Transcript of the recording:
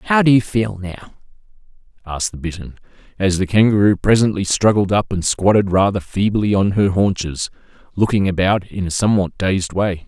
How do you feel now?" asked the bittern, as the kangaroo presently struggled up and squatted rather feebly on her haunches, looking about in a somewhat dazed way.